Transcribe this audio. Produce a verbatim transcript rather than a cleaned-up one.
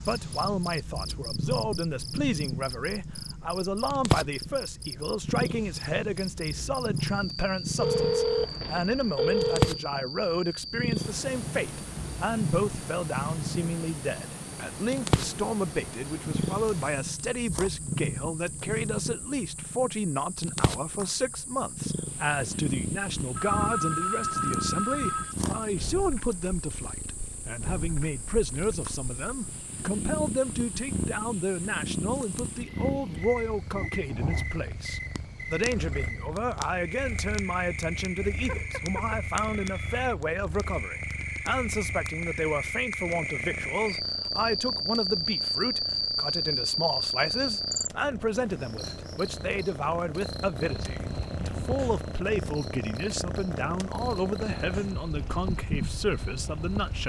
But while my thoughts were absorbed in this pleasing reverie, I was alarmed by the first eagle striking its head against a solid transparent substance, and in a moment that which I rode experienced the same fate, and both fell down seemingly dead. At length the storm abated, which was followed by a steady brisk gale that carried us at least forty knots an hour for six months. As to the National Guards and the rest of the assembly, I soon put them to flight, and having made prisoners of some of them, compelled them to take down their national and put the old royal cockade in its place. The danger being over, I again turned my attention to the eagles, whom I found in a fair way of recovery, and suspecting that they were faint for want of victuals, I took one of the beef fruit, cut it into small slices, and presented them with it, which they devoured with avidity, full of playful giddiness up and down all over the heaven on the concave surface of the nutshell.